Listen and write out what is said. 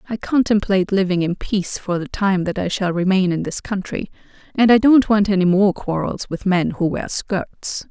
I contemplate living in peace for the time that I shall remain in this country, and I don't want any more quarrels with men who wear skirts.